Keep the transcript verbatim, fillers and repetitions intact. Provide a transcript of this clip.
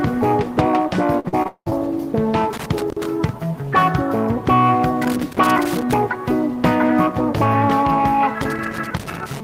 (no speech)